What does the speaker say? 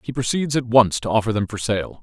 He proceeds at once to offer them for sale.